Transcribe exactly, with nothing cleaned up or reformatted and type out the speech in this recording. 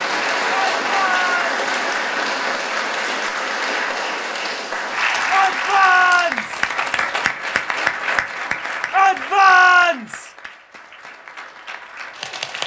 Advance! Advance!